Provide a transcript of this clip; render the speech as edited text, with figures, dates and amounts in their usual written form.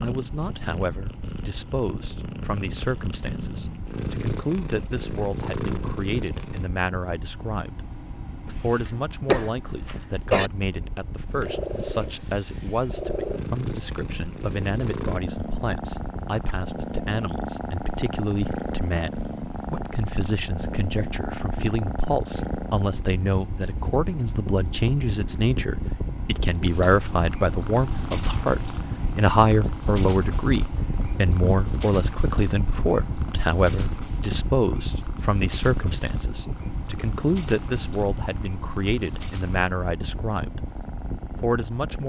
I was not, however, disposed, from these circumstances, to conclude that this world had been created in the manner I described; for it is much more likely that God made it at the first such as it was to be. From the description of inanimate bodies and plants, I passed to animals, and particularly to man. What can physicians conjecture from feeling the pulse, unless they know that according as the blood changes its nature, it can be rarefied by the warmth of the heart, in a higher or lower degree, and more or less quickly than before? However, disposed, from these circumstances, to conclude that this world had been created in the manner I described; for it is much more